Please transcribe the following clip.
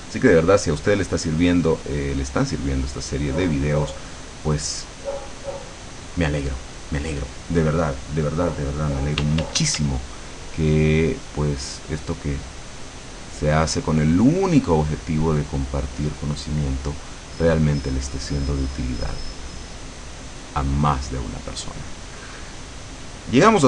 Así que de verdad, si a usted le están sirviendo esta serie de videos, pues me alegro, de verdad me alegro muchísimo que pues esto que se hace con el único objetivo de compartir conocimiento realmente le esté siendo de utilidad a más de una persona. Llegamos a